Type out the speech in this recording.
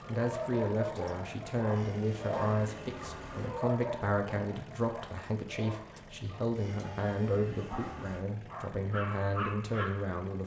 and as Frida left her, she turned, and with her eyes fixed on the convict barricade, dropped the handkerchief she held in her hand over the poop rail, dropping her hand and turning round with a